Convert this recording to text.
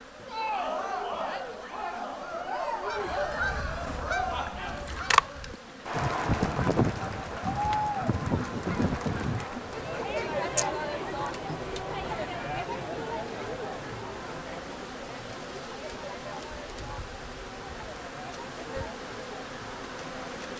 (no speech)